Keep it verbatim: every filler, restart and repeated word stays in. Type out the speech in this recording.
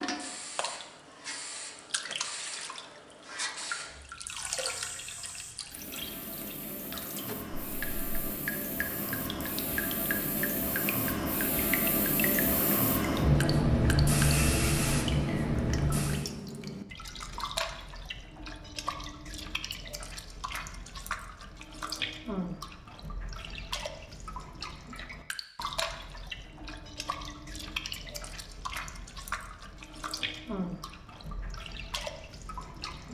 Mm.